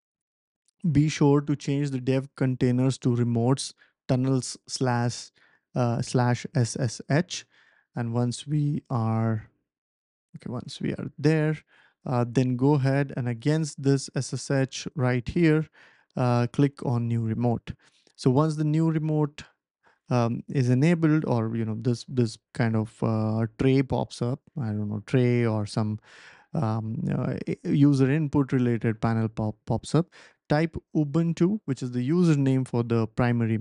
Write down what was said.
Be sure to change the dev containers to remotes tunnels slash SSH. And once we are there, then go ahead and against this SSH right here, click on new remote. So once the new remote is enabled, or this kind of tray pops up, I don't know, tray or some user input related panel pops up, type Ubuntu, which is the username for the primary